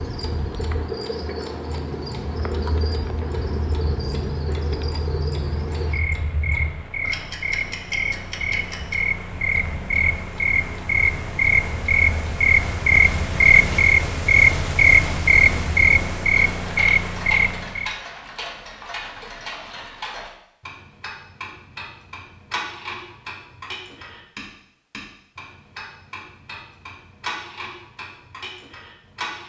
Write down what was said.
(no speech)